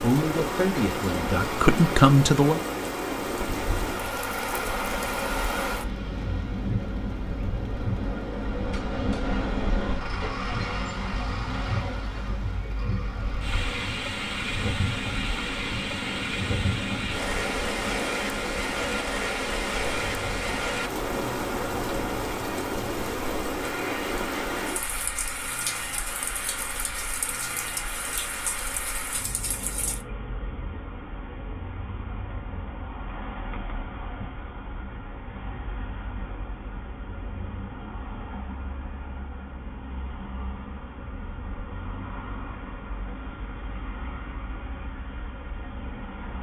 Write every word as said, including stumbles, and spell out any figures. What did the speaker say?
Only the thirtieth little duck couldn't come to the well.